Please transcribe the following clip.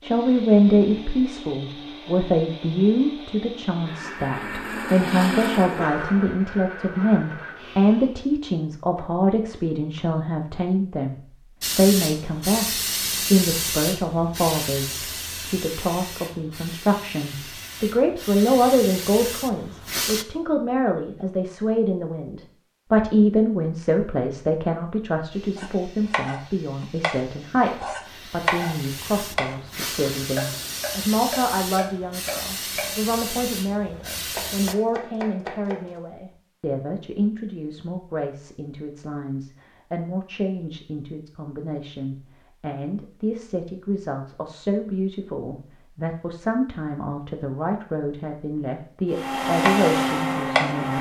shall we render it peaceful, with a view to the chance that, when hunger shall brighten the intellect of men, and the teachings of hard experience shall have tamed them, they may come back, in the spirit of our fathers, to the task of reconstruction. The grapes were no other than gold coins, which tinkled merrily as they swayed in the wind. But even when so placed, they cannot be trusted to support themselves beyond a certain height, but they need crossbows to steady them. At Malta I loved a young girl. I was on the point of marrying her, when war came and carried me away. Endeavour to introduce more grace into its lines, and more change into its combination, and the aesthetic results are so beautiful that for some time after the right road had been left, the adoration was